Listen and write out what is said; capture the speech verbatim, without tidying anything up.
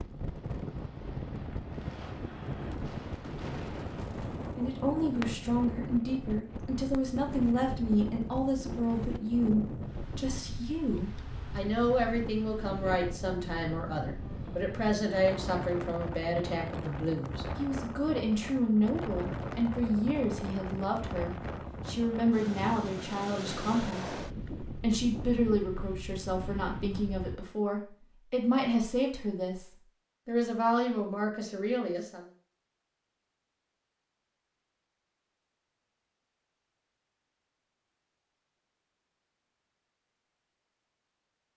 And it only grew stronger and deeper until there was nothing left me in all this world but you. Just you. I know everything will come right sometime or other, but at present I am suffering from a bad attack of the blues. He was good and true and noble, and for years he had loved her. She remembered now their childish compact, and she bitterly reproached herself for not thinking of it before. It might have saved her this. There is a volume of Marcus Aurelius on